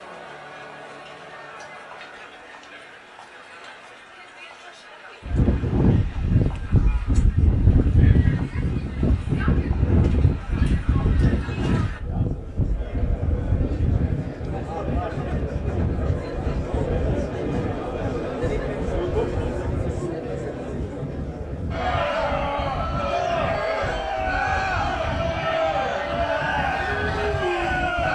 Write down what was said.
(no speech)